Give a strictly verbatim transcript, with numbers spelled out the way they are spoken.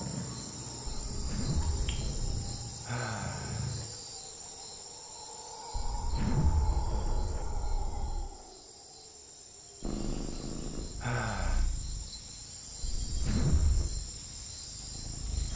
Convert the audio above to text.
(no speech)